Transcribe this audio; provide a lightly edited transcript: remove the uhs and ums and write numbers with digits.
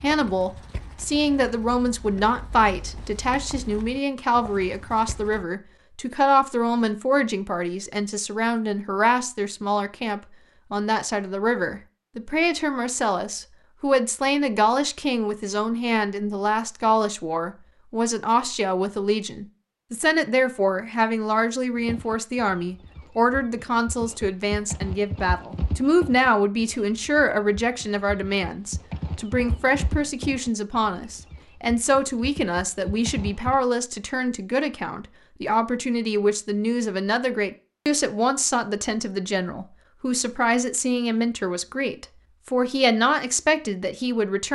Hannibal, seeing that the Romans would not fight, detached his Numidian cavalry across the river to cut off the Roman foraging parties and to surround and harass their smaller camp on that side of the river. The praetor Marcellus, who had slain a Gaulish king with his own hand in the last Gaulish war, was in Ostia with a legion. The Senate, therefore, having largely reinforced the army, ordered the consuls to advance and give battle. To move now would be to ensure a rejection of our demands, to bring fresh persecutions upon us, and so to weaken us that we should be powerless to turn to good account the opportunity which the news of another great Brutus at once sought the tent of the general, whose surprise at seeing Amyntor was great, for he had not expected that he would return